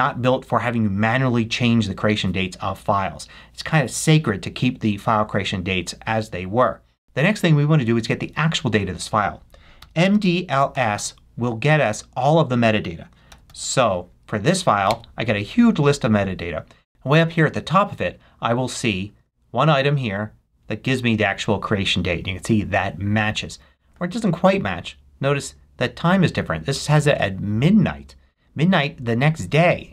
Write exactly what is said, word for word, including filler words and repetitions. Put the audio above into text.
not built for having to manually change the creation dates of files. It's kind of sacred to keep the file creation dates as they were. The next thing we want to do is get the actual date of this file. M D L S will get us all of the metadata. So for this file I get a huge list of metadata. Way up here at the top of it I will see one item here that gives me the actual creation date. You can see that matches. Or it doesn't quite match. Notice that time is different. This has it at midnight. Midnight the next day